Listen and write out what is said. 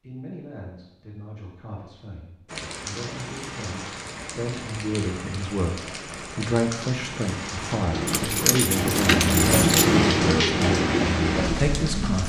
In many lands, did Nigel carve his fame, and when he returned, fresh and yearly from his work, he drank fresh strength and fire, and take this path.